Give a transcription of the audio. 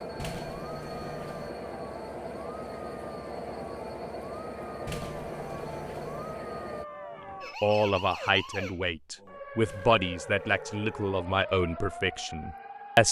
All of a height and weight, with bodies that lacked little of my own perfection.